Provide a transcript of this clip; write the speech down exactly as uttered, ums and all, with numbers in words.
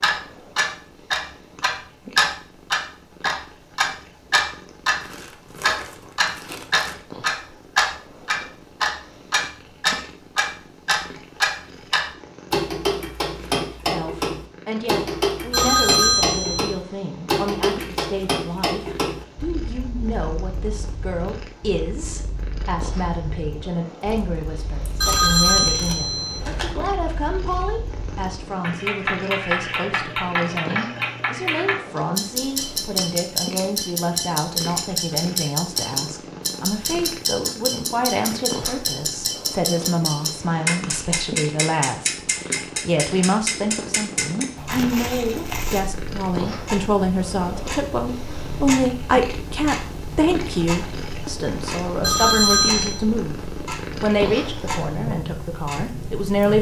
And yet, we never leave it with a real thing on the actual stage of life. Do you know what this girl is? Asked Madam Page in an angry whisper, stepping near Virginia. Aren't you glad I've come, Polly? Asked Phronsie with her little face close to Polly's own. Is your name Phronsie? Put in Dick, unwilling to be left out and not thinking of anything else to ask. I'm afraid those wouldn't quite answer the purpose, said his mamma, smiling, especially the last. Yet we must think of something. I know, gasped Polly, controlling her sobs. Well, only I can't thank you. Distance or a stubborn refusal to move. When they reached the corner and took the car, it was nearly